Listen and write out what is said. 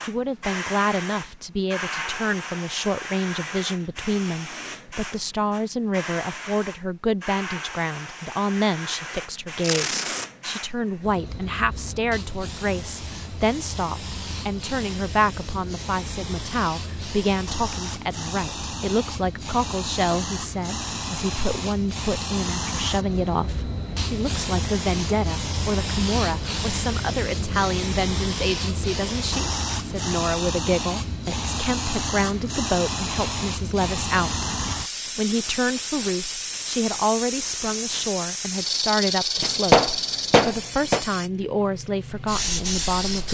He would have been glad enough to be able to turn from the short range of vision between them, but the stars and river afforded her good vantage ground, and on them she fixed her gaze. She turned white and half stared toward Grace, then stopped, and turning her back upon the Phi Sigma Tau, began talking to Edna Wright. "It looks like a cockle shell," he said, as he put one foot in after shoving it off. "She looks like the Vendetta, or the Camorra, or some other Italian vengeance agency, doesn't she?" said Nora with a giggle. Kemp had grounded the boat and helped Mrs. Levice out. When he turned for Ruth, she had already sprung ashore and had started up the slope. For the first time the oars lay forgotten in the bottom of the